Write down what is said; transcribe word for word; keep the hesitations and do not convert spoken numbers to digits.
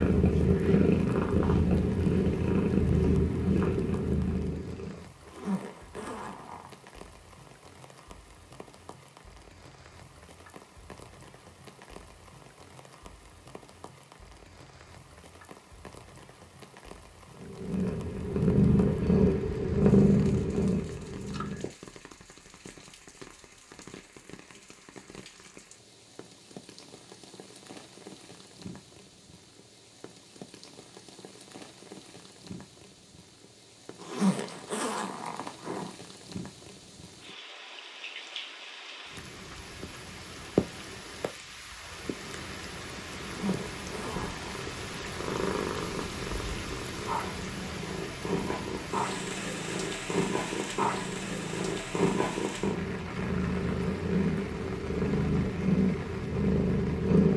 (no speech)